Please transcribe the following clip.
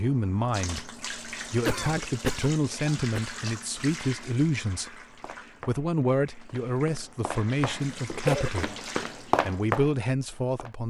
human mind. You attack the paternal sentiment in its sweetest illusions. With one word, you arrest the formation of capital, and we build henceforth upon